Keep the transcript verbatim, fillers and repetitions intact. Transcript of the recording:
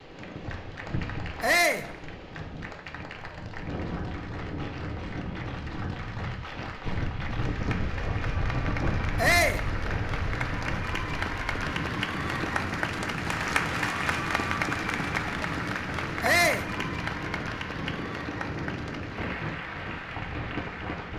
Hey! Hey! Hey!